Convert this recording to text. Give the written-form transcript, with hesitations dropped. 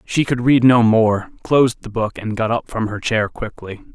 She could read no more, closed the book, and got up from her chair quickly.